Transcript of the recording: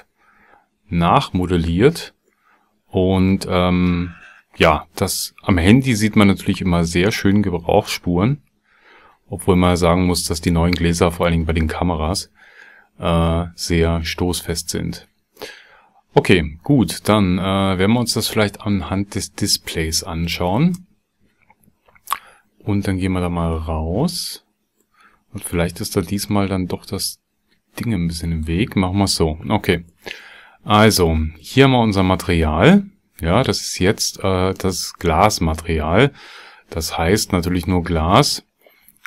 nachmodelliert. Und ja, am Handy sieht man natürlich immer sehr schön Gebrauchsspuren. Obwohl man sagen muss, dass die neuen Gläser, vor allen Dingen bei den Kameras, sehr stoßfest sind. Okay, gut, dann werden wir uns das vielleicht anhand des Displays anschauen. Und dann gehen wir da mal raus. Und vielleicht ist da diesmal dann doch das Ding ein bisschen im Weg. Machen wir es so. Okay. Also, hier haben wir unser Material. Ja, das ist jetzt das Glasmaterial. Das heißt natürlich nur Glas.